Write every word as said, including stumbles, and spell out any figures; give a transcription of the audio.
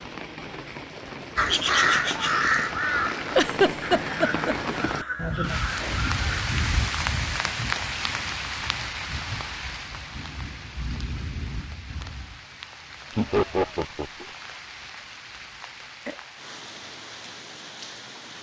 (no speech)